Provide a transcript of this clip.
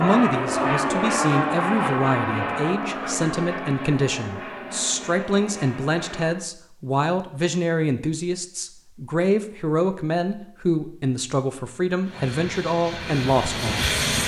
Among these was to be seen every variety of age, sentiment, and condition. Striplings and blanched heads, wild, visionary enthusiasts, grave, heroic men who, in the struggle for freedom, had ventured all and lost all.